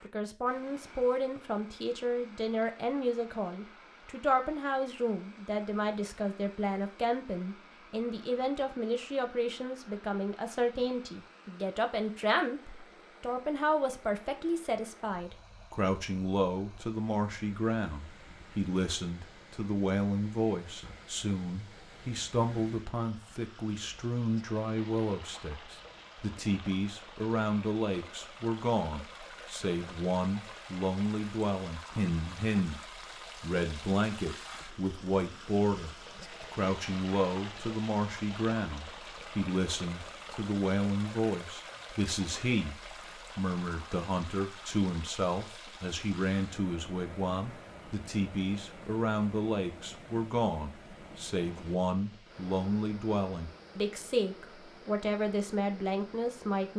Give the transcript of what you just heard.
The correspondence poured in from theatre, dinner, and music hall to Torpenhow's room that they might discuss their plan of campaign in the event of military operations becoming a certainty. Get up and tramp? Torpenhow was perfectly satisfied. Crouching low to the marshy ground, he listened to the wailing voice. Soon he stumbled upon thickly strewn dry willow sticks. The teepees around the lakes were gone, save one lonely dwelling, Hin, red blanket with white border. Crouching low to the marshy ground, he listened to the wailing voice. "This is he," murmured the hunter to himself as he ran to his wigwam. The teepees around the lakes were gone, save one lonely dwelling. Dick's sake, whatever this mad blankness might